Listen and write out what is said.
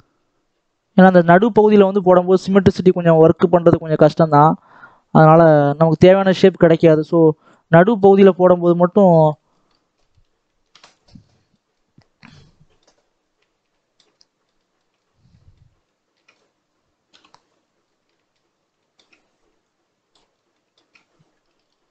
ஏன்னா அந்த நடுப்பகுதியில் வந்து போடும்போது சிமெட்ரிசிட்டி கொஞ்சம் ஒர்க் பண்ணுறது கொஞ்சம் கஷ்டம்தான். அதனால் நமக்கு தேவையான ஷேப் கிடைக்காது. ஸோ நடுப்பகுதியில் போடும்போது மட்டும்